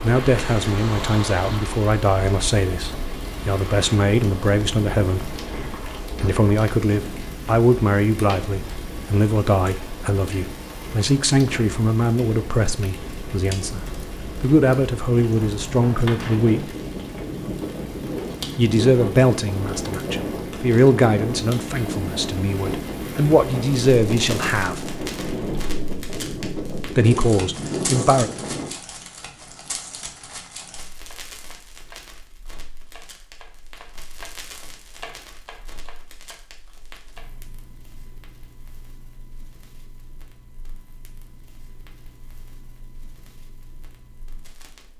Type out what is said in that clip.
Now death has me, my time's out, and before I die I must say this. You are the best maid and the bravest under heaven, and if only I could live, I would marry you blithely, and live or die, I love you. I seek sanctuary from a man that would oppress me, was the answer. The good abbot of Holywood is a strong pillar to the weak. You deserve a belting, Master Matcham, for your ill guidance and unthankfulness to meward, and what you deserve you shall have. Then he paused, embarrassed.